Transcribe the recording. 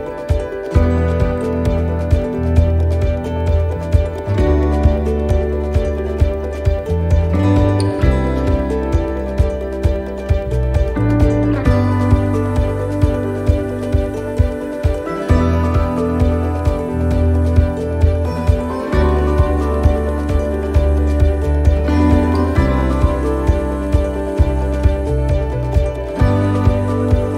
(no speech)